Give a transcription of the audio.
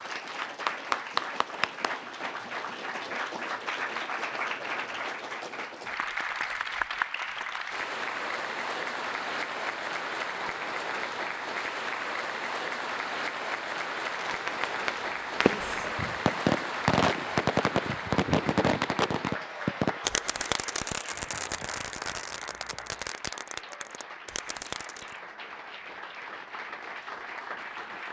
(no speech)